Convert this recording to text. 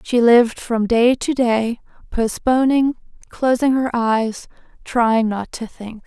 She lived from day to day, postponing, closing her eyes, trying not to think.